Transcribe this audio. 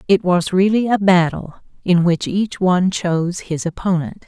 It was really a battle in which each one chose his opponent.